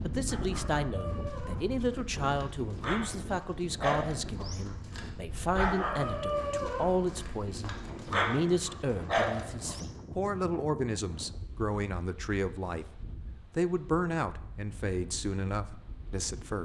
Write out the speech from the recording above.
but this at least I know, that any little child who will use the faculties God has given him may find an antidote to all its poison in the meanest herb beneath his feet. Poor little organisms growing on the tree of life. They would burn out and fade soon enough, at first.